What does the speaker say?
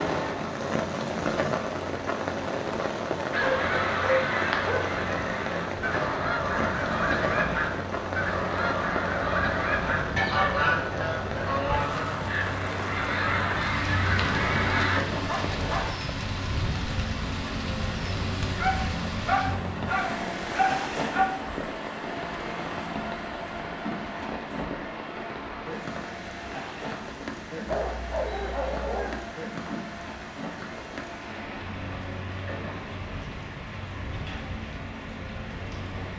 (no speech)